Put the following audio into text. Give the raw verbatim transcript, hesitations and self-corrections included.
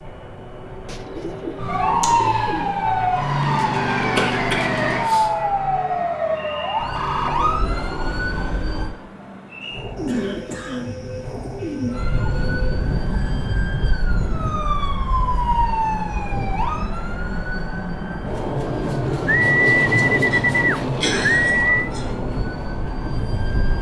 (no speech)